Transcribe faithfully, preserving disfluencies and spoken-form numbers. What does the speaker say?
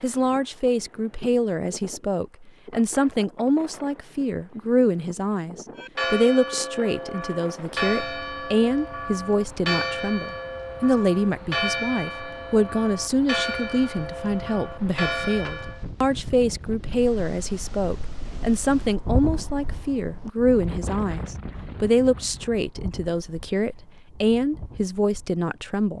His large face grew paler as he spoke, and something almost like fear grew in his eyes, but they looked straight into those of the curate, and his voice did not tremble. And the lady might be his wife, who had gone as soon as she could leave him to find help, but had failed. His large face grew paler as he spoke, and something almost like fear grew in his eyes, but they looked straight into those of the curate, and his voice did not tremble.